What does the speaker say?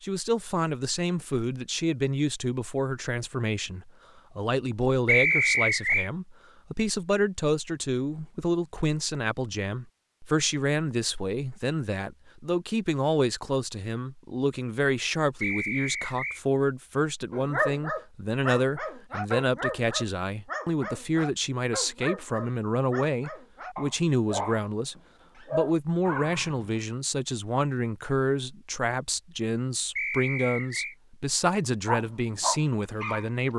She was still fond of the same food that she had been used to before her transformation: a lightly boiled egg or slice of ham, a piece of buttered toast or two, with a little quince and apple jam. First she ran this way, then that, though keeping always close to him, looking very sharply with ears cocked forward, first at one thing, then another, and then up to catch his eye, only with the fear that she might escape from him and run away, which he knew was groundless, but with more rational visions such as wandering curs, traps, gins, spring guns, besides a dread of being seen with her by the neighbor